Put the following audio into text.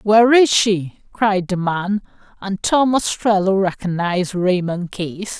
"Where is she?" cried the man, and Tom Ostrello recognized Raymond Case.